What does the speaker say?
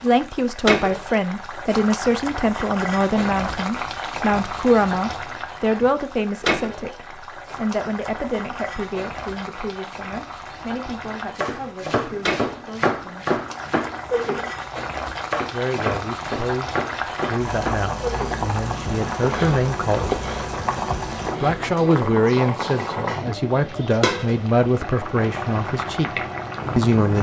At length he was told by a friend that in a certain temple on the northern mountain, Mount Kurama, there dwelt a famous ascetic, and that when the epidemic had prevailed during the previous summer, many people had recovered through his mystical teachings. Very well, we suppose that now, and she had heard her name called. Blackshaw was weary and said so, as he wiped the dust made mud with perspiration off his cheek. As you normally